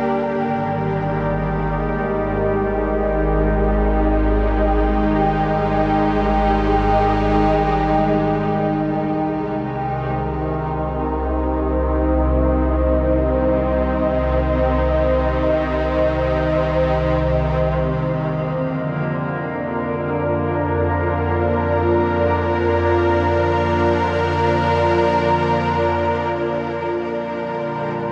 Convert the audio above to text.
(no speech)